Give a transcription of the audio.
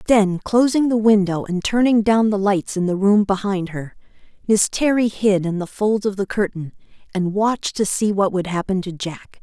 Then, closing the window and turning down the lights in the room behind her, Miss Terry hid in the folds of the curtain and watched to see what would happen to Jack.